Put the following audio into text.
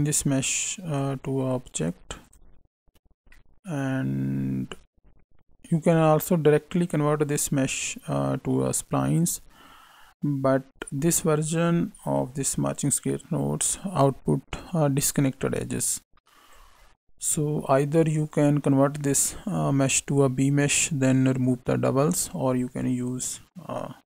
this mesh to object, and you can also directly convert this mesh to a splines, but this version of this matching square nodes output disconnected edges. So either you can convert this mesh to a B mesh, then remove the doubles, or you can use